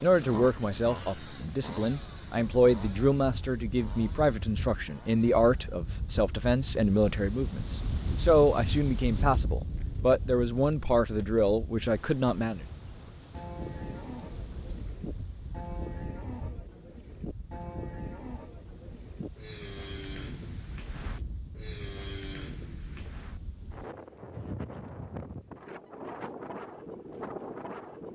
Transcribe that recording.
In order to work myself up in discipline, I employed the drill master to give me private instruction in the art of self-defense and military movements. So I soon became passable, but there was one part of the drill which I could not manage.